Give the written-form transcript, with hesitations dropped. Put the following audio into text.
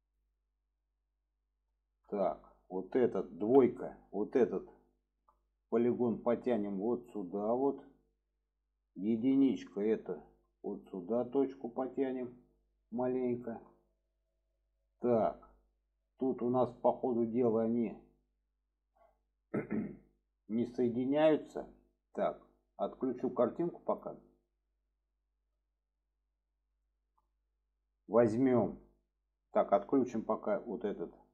Так, вот этот двойка, вот этот полигон потянем вот сюда вот. Единичка это вот сюда точку потянем маленько. Так, тут у нас по ходу дела они не соединяются. Так, отключу картинку пока. Возьмем, так, отключим пока вот этот